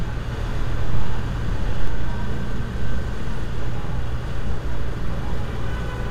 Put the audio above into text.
(no speech)